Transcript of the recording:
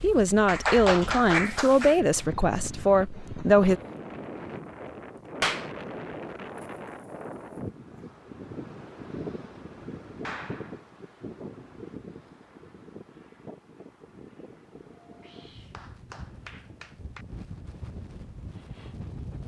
He was not ill-inclined to obey this request, for, though his